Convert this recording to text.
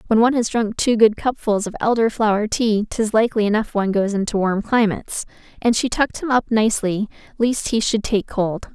When one has drunk 2 good cupfuls of elderflower tea, 'tis likely enough one goes into warm climates. And she tucked him up nicely, lest he should take cold.